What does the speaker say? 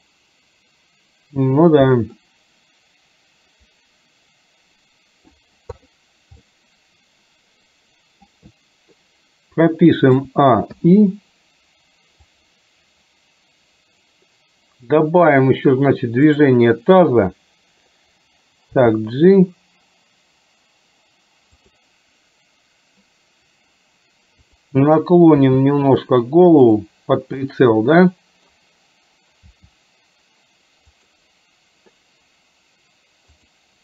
Modem. Пропишем АИ. Добавим еще, значит, движение таза. Так, G. Наклоним немножко голову под прицел, да?